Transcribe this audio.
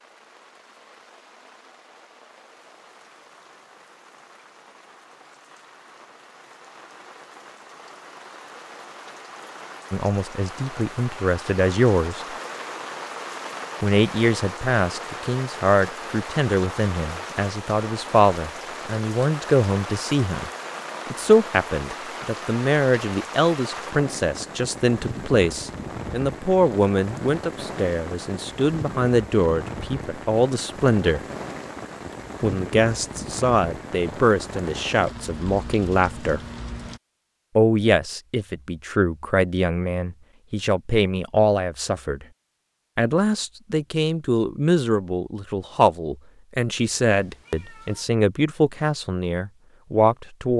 Almost as deeply interested as yours. When 8 years had passed, the king's heart grew tender within him as he thought of his father, and he wanted to go home to see him. It so happened that the marriage of the eldest princess just then took place, and the poor woman went upstairs and stood behind the door to peep at all the splendor. When the guests saw it, they burst into shouts of mocking laughter. "Oh yes, if it be true," cried the young man, "he shall pay me all I have suffered." At last they came to a miserable little hovel, and she said, and seeing a beautiful castle near, walked toward